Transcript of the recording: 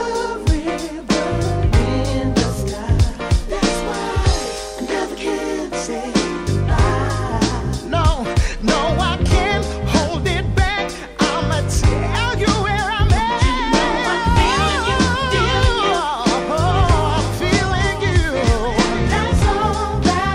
(no speech)